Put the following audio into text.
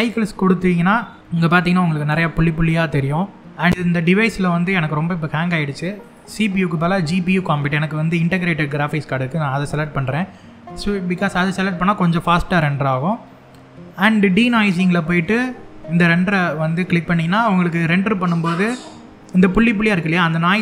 Cycles கொடுத்தீங்கன்னா இங்கே பார்த்தீங்கன்னா உங்களுக்கு நிறையா புள்ளியாக தெரியும். அண்ட் இந்த டிவைஸில் வந்து எனக்கு ரொம்ப இப்போ ஹேங் ஆகிடுச்சு. சிபியூக்கு பதிலாக ஜிபியூ காம்பிட் எனக்கு வந்து இன்டெகிரேட்டட் கிராஃபிக்ஸ் கார்டு இருக்குது, நான் அதை செலக்ட் பண்ணுறேன். ஸோ பிகாஸ் அதை செலக்ட் பண்ணால் கொஞ்சம் ஃபாஸ்ட்டாக ரெண்டர் ஆகும். அண்டு டீநாய்ஸிங்கில் போயிட்டு இந்த ரெண்டரை வந்து கிளிக் பண்ணிங்கன்னா உங்களுக்கு ரெண்டர் பண்ணும்போது இந்த புள்ளியாக இருக்கு இல்லையா, அந்த நாய்ஸ்